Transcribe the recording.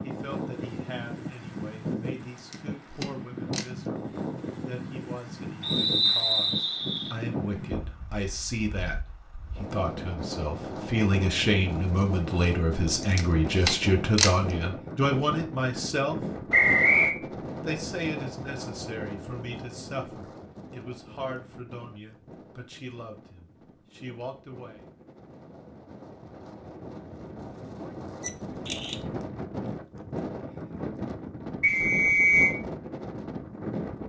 he felt that he had anyway, that made these good poor women miserable, that he was anyway, because I am wicked. I see that, he thought to himself, feeling ashamed a moment later of his angry gesture to Danya. Do I want it myself? They say it is necessary for me to suffer. It was hard for Danya, but she loved him. She walked away.